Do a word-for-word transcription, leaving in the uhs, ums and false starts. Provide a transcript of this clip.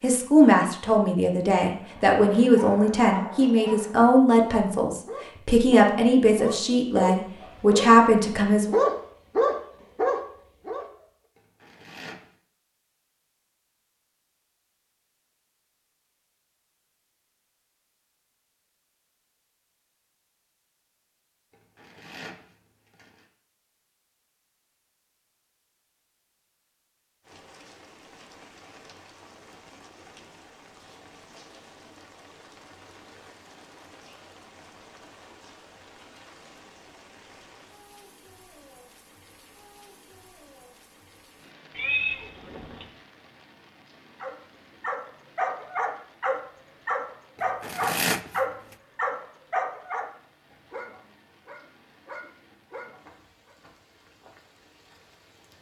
His schoolmaster told me the other day that when he was only ten, he made his own lead pencils, picking up any bits of sheet lead which happened to come his way.